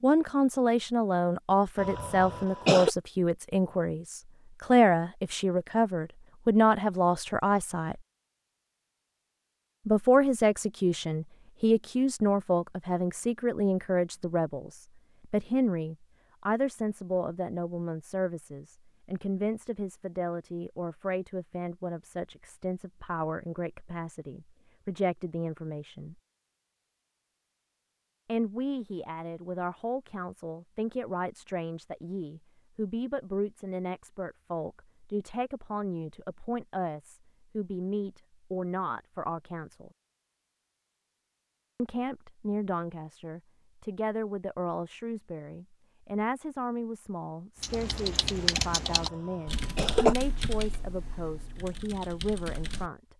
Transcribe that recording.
One consolation alone offered itself in the course of Hewitt's inquiries. Clara, if she recovered, would not have lost her eyesight. Before his execution, he accused Norfolk of having secretly encouraged the rebels, but Henry, either sensible of that nobleman's services, and convinced of his fidelity or afraid to offend one of such extensive power and great capacity, rejected the information. "And we," he added, "with our whole council, think it right strange that ye, who be but brutes and inexpert folk, do take upon you to appoint us, who be meet or not for our council." Encamped near Doncaster, together with the Earl of Shrewsbury, and as his army was small, scarcely exceeding 5,000 men, he made choice of a post where he had a river in front.